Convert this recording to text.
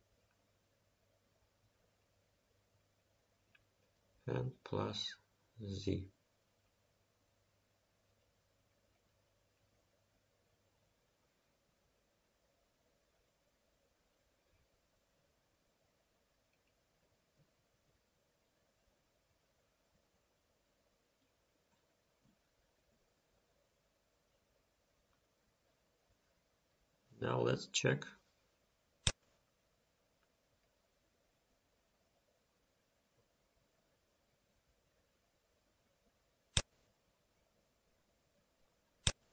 and plus z. Now let's check.